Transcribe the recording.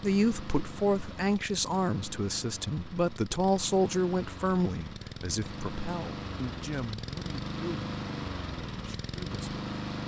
The youth put forth anxious arms to assist him, but the tall soldier went firmly, as if propelled. "Jim, what are you doing?"